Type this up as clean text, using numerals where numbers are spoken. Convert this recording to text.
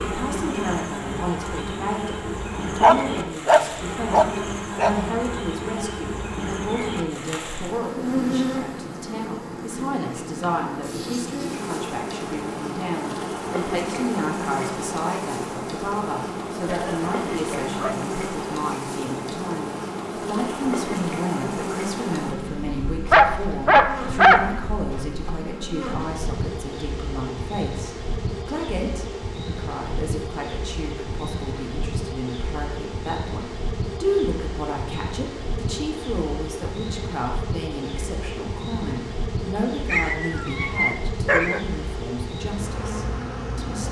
On its way to Baghdad, and Harry was rescued and brought in a dead Torah and shipped to the town. His Highness desired that the history of the hunchback should be written down and placed in the archives beside that of the barber, so that there might be associated with mine at the end of time. Like from the spring warmth that Chris remembered from many weeks before, through black hollows into Claggett tube eye sockets and deep lined face. Claggett! He cried, as if Claggett Chew could possibly be interested in the parody at that point. Do look at what I captured. The chief rule is that witchcraft being an exceptional crime, no regard need be had to the ordinary forms of justice.